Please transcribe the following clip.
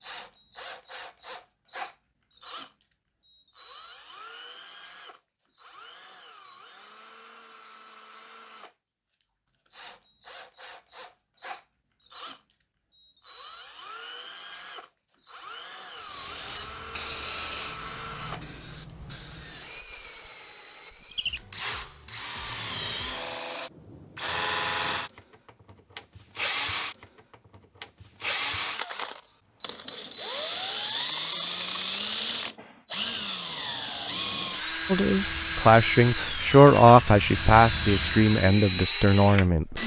Clashing shore off as she passed the extreme end of the stern ornament.